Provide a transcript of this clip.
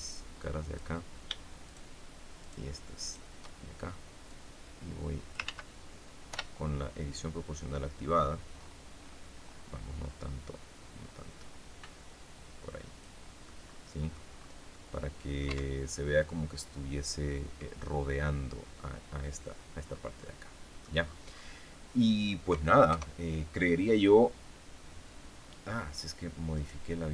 caras de acá y estas de acá, y voy con la edición proporcional activada. Vamos, no tanto por ahí, ¿sí? Para que se vea como que estuviese rodeando a esta parte de acá, ¿ya? Y pues nada, creería yo, si es que modifiqué la